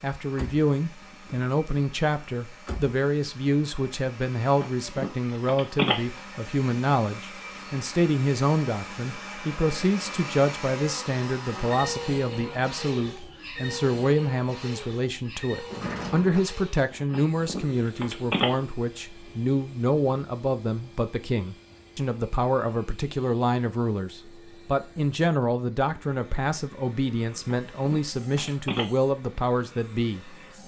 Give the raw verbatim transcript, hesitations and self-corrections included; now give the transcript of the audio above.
After reviewing, in an opening chapter, the various views which have been held respecting the relativity of human knowledge, and stating his own doctrine, he proceeds to judge by this standard the philosophy of the Absolute and Sir William Hamilton's relation to it. Under his protection, numerous communities were formed which knew no one above them but the king, of the power of a particular line of rulers. But in general, the doctrine of passive obedience meant only submission to the will of the powers that be,